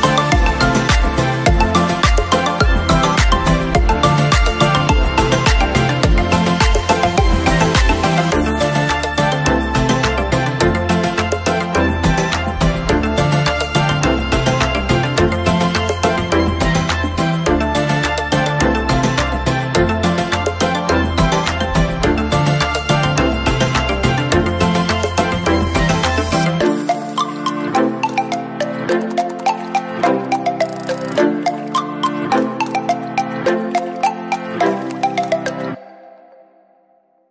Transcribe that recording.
(no speech)